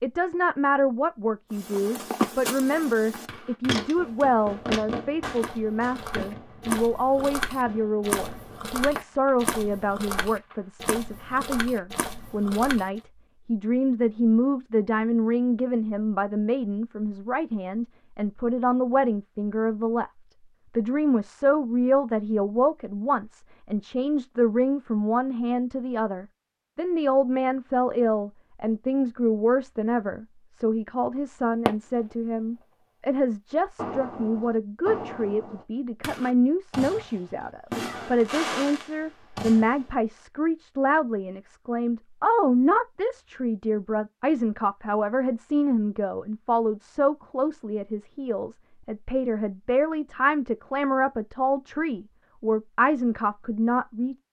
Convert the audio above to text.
It does not matter what work you do, but remember, if you do it well and are faithful to your master, you will always have your reward. He went sorrowfully about his work for the space of half a year, when one night he dreamed that he moved the diamond ring given him by the maiden from his right hand and put it on the wedding finger of the left. The dream was so real that he awoke at once and changed the ring from one hand to the other. Then the old man fell ill, and things grew worse than ever, so he called his son and said to him, "It has just struck me what a good tree it would be to cut my new snowshoes out of." But at this answer the magpie screeched loudly and exclaimed, "Oh, not this tree, dear brother." Eisenkopf, however, had seen him go, and followed so closely at his heels that Peter had barely time to clamber up a tall tree, where Eisenkopf could not reach.